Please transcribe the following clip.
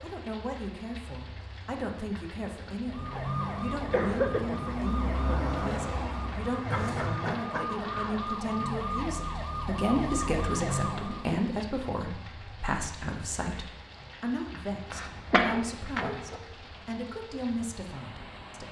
I don't know what you care for. I don't think you care for anything. You don't really care for anyone when you please it. You don't care for America even when you pretend to abuse it. Again, his gift was accepted, and, as before, passed out of sight. I'm not vexed, but I'm surprised, and a good deal mystified.